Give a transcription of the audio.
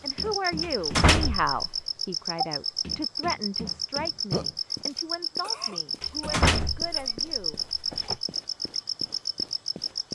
And who are you, anyhow, he cried out, to threaten to strike me, and to insult me, who am as good as you?